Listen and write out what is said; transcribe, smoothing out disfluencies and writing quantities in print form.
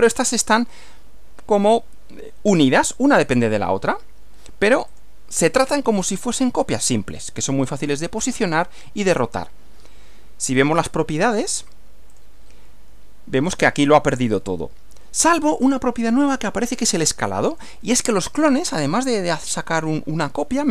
pero estas están como unidas, una depende de la otra, pero se tratan como si fuesen copias simples, que son muy fáciles de posicionar y de rotar. Si vemos las propiedades, vemos que aquí lo ha perdido todo. Salvo una propiedad nueva que aparece, que es el escalado, y es que los clones, además de sacar una copia,